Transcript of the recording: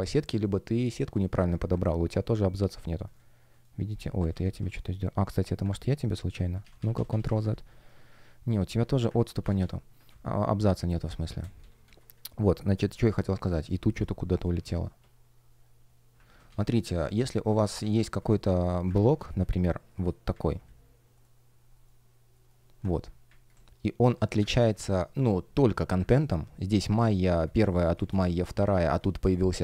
по сетке, либо ты сетку неправильно подобрал, у тебя тоже абзацев нету. Видите? Ой, это я тебе что-то сделал. А, кстати, это может я тебе случайно? Ну-ка, Ctrl-Z. Не, у тебя тоже отступа нету. Абзаца нету, в смысле. Вот, значит, что я хотел сказать. И тут что-то куда-то улетело. Смотрите, если у вас есть какой-то блок, например, вот такой. Вот. И он отличается, ну, только контентом. Здесь майя первая, а тут майя вторая, а тут появился